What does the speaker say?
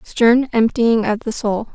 Stern emptying of the soul.